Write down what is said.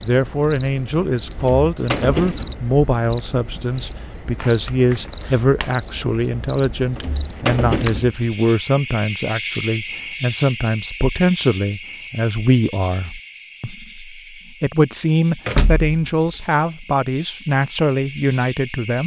Therefore, an angel is called an ever-mobile substance, because he is ever actually intelligent, and not as if he were sometimes actually and sometimes potentially, as we are. It would seem that angels have bodies naturally united to them,